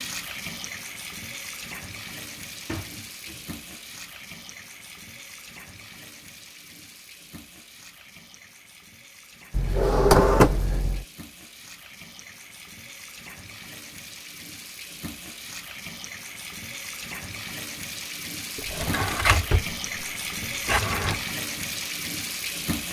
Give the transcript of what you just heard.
(no speech)